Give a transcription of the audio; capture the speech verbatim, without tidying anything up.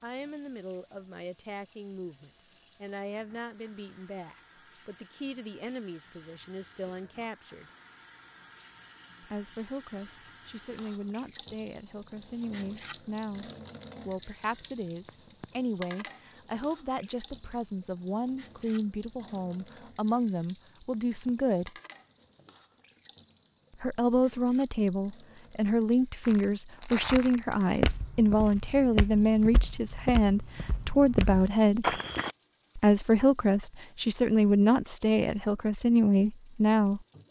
I am in the middle of my attacking movement, and I have not been beaten back, but the key to the enemy's position is still uncaptured. As for Hillcrest, she certainly would not stay at Hillcrest anyway, now. Well, perhaps it is. Anyway, I hope that just the presence of one clean, beautiful home among them will do some good. Her elbows were on the table, and her linked fingers were shielding her eyes. Involuntarily, the man reached his hand toward the bowed head. As for Hillcrest, she certainly would not stay at Hillcrest anyway, now.